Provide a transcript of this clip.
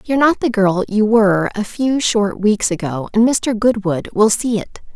You're not the girl you were a few short weeks ago, and Mr. Goodwood will see it.